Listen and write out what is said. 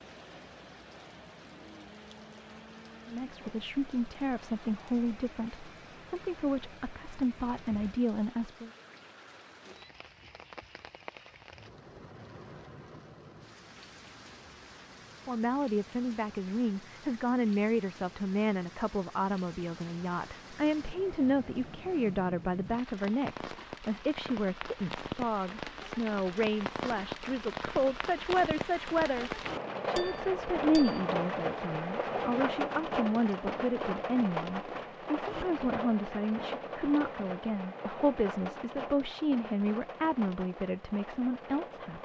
Next with a shrinking terror of something wholly different, something for which accustomed thought and ideal and aspiration. Formality of sending back his ring, has gone and married herself to a man in a couple of automobiles and a yacht. I am pained to note that you carry your daughter by the back of her neck, as if she were a kitten. Fog, snow, rain, slush, drizzle, cold, such weather, such weather! She had so spent many evenings that summer, although she often wondered what good it did anyone, and sometimes went home deciding that she could not go again. The whole business is that both she and Henry were admirably fitted to make someone else happy.